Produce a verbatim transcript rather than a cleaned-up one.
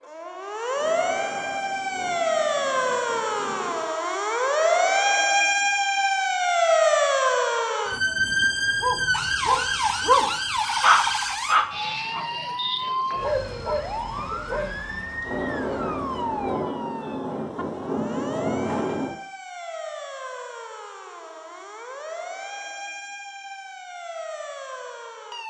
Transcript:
(no speech)